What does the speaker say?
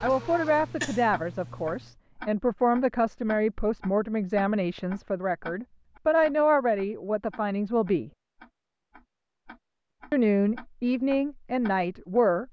I will photograph the cadavers, of course, and perform the customary post-mortem examinations for the record, but I know already what the findings will be. Afternoon, evening, and night were,